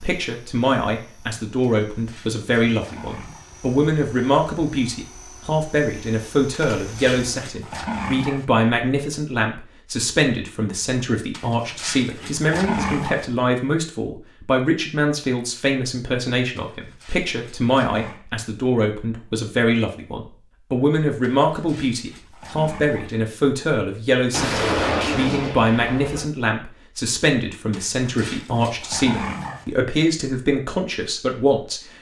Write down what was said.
The picture, to my eye, as the door opened, was a very lovely one. A woman of remarkable beauty, half buried in a fauteuil of yellow satin, reading by a magnificent lamp suspended from the centre of the arched ceiling. His memory has been kept alive most of all by Richard Mansfield's famous impersonation of him. The picture, to my eye, as the door opened, was a very lovely one. A woman of remarkable beauty, half buried in a fauteuil of yellow satin, reading by a magnificent lamp suspended from the centre of the arched ceiling. He appears to have been conscious at once